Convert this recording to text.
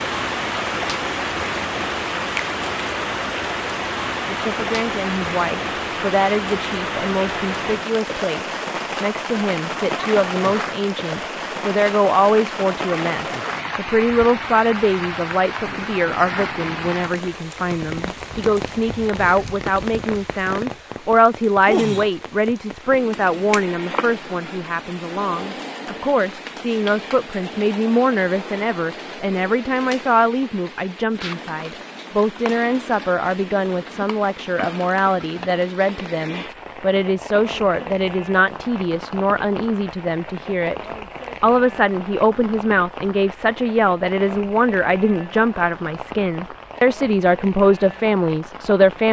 Christopher Grant and his wife, for that is the chief and most conspicuous place. Next to him sit two of the most ancient, for there go always four to a mess. The pretty little spotted babies of Lightfoot the Deer are victims whenever he can find them. He goes sneaking about without making a sound, or else he lies in wait, ready to spring without warning on the first one who happens along. Of course, seeing those footprints made me more nervous than ever, and every time I saw a leaf move I jumped inside. Both dinner and supper are begun with some lecture of morality that is read to them, but it is so short that it is not tedious nor uneasy to them to hear it. All of a sudden he opened his mouth and gave such a yell that it is a wonder I didn't jump out of my skin. Their cities are composed of families, so their